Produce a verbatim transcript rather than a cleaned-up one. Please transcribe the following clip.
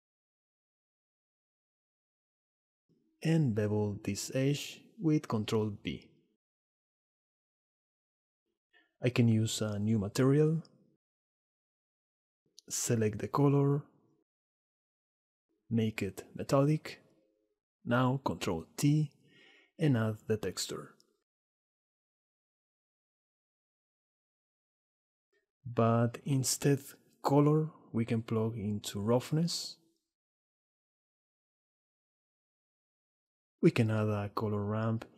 and bevel this edge with control B. I can use a new material, select the color, make it metallic, now control T and add the texture. But instead color we can plug into roughness. We can add a color ramp